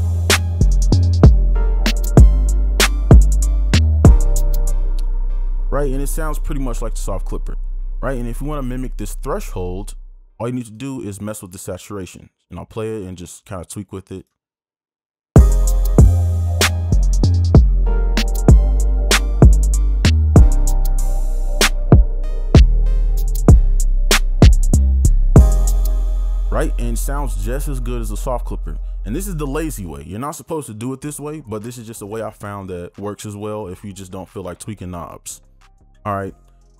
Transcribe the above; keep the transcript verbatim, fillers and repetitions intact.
Right, and it sounds pretty much like the soft clipper, right? And if you want to mimic this threshold, all you need to do is mess with the saturation, and I'll play it and just kind of tweak with it. Right, and sounds just as good as a soft clipper. And this is the lazy way. You're not supposed to do it this way, but this is just a way I found that works as well if you just don't feel like tweaking knobs. All right,